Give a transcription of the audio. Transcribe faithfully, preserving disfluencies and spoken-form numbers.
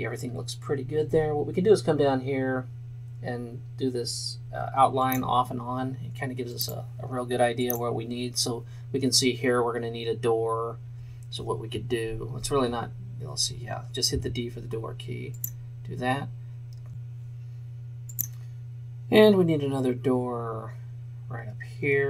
Everything looks pretty good there. What we can do is come down here and do this uh, outline off and on. It kind of gives us a, a real good idea what we need. So we can see here we're going to need a door. So what we could do, it's really not, let's see, yeah, just hit the D for the door key. Do that. And we need another door right up here.